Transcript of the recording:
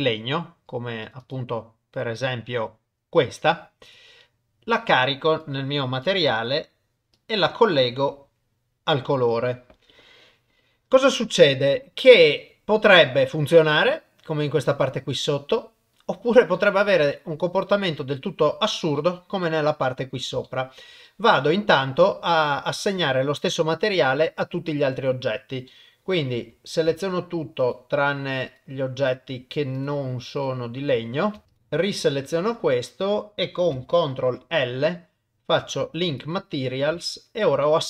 legno, come appunto per esempio questa, la carico nel mio materiale e la collego al colore. Cosa succede? Che potrebbe funzionare, come in questa parte qui sotto, oppure potrebbe avere un comportamento del tutto assurdo, come nella parte qui sopra. Vado intanto a assegnare lo stesso materiale a tutti gli altri oggetti. Quindi seleziono tutto tranne gli oggetti che non sono di legno, riseleziono questo e con CTRL L faccio Link Materials e ora ho